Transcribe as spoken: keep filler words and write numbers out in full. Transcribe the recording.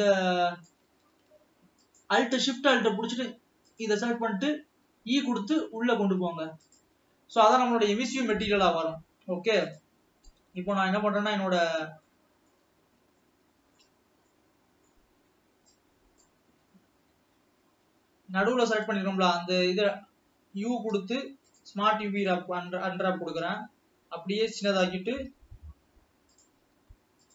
Alt shift Alt பிடிச்சிட்டு இதை select பண்ணிட்டு இ கொடுத்து உள்ள கொண்டு போங்க. ஸோ அதான் நம்மளோட எமிசிவ் மெட்டீரியலாக வரும். ஓகே, இப்போ நான் என்ன பண்றேன்னா என்னோட நடுவில் செலக்ட் பண்ணிடுறோம்ல அந்த இதை யூ கொடுத்து ஸ்மார்ட் யூவி அன்ராப் கொடுக்குறேன். அப்படியே சின்னதாக்கிட்டு